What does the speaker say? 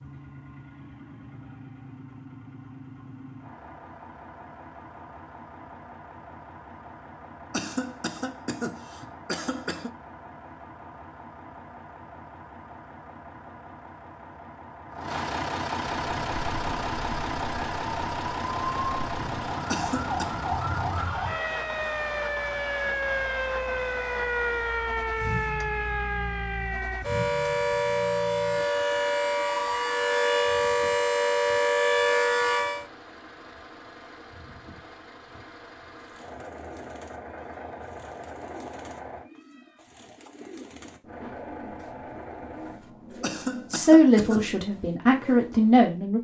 So little should have been accurately known and